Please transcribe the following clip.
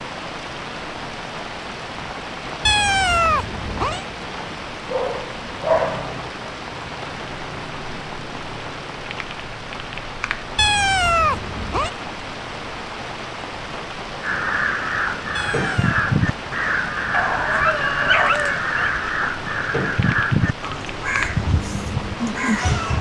(no speech)